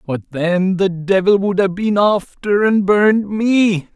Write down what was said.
But then the devil would have been after and burned me.